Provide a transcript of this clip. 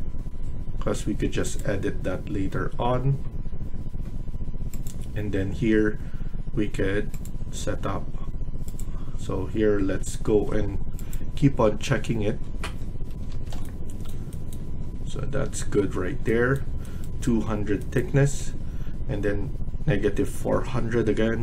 because we could just edit that later on. And then here we could set up. So here, let's go and keep on checking it. So that's good right there. 200 thickness, and then -400 again.